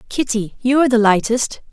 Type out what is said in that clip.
Kitty, you are the lightest.